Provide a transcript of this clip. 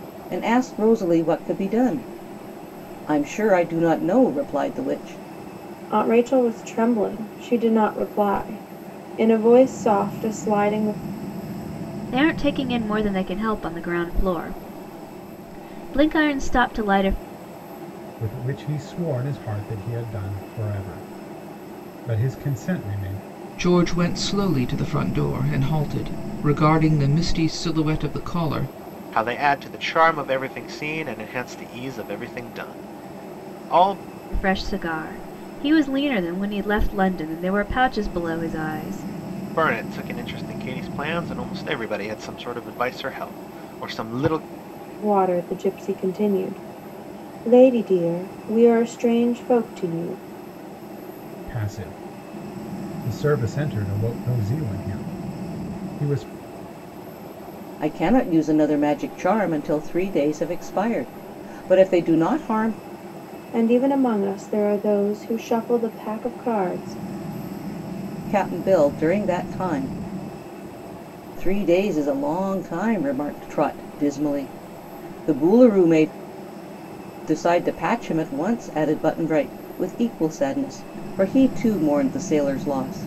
and asked Rosalie what could be done. "I'm sure I do not know," replied the witch. Aunt Rachel was trembling. She did not reply. In a voice soft as sliding, "They aren't taking in more than they can help on the ground floor." Blinkiron stopped to light a with which he swore in his heart that he had done forever. But his consent remained. George went slowly to the front door and halted, regarding the misty silhouette of the caller. How they add to the charm of everything seen and enhance the ease of everything done. All a fresh cigar. He was leaner than when he had left London, and there were pouches below his eyes. Burnet took an interest in Katie's plans, and almost everybody had some sort of advice or help, or some little water. The gypsy continued. "Lady dear, we are a strange folk to you." Passive. The service entered and woke no zeal in him. He was. "I cannot use another magic charm until 3 days have expired. But if they do not harm..." "And even among us there are those who shuffle the pack of cards." Captain Bill, during that time. 3 days is a long time," remarked Trot dismally. "The Boolooroo may decide to patch him at once," added Button-Bright, with equal sadness, for he too mourned the sailor's loss.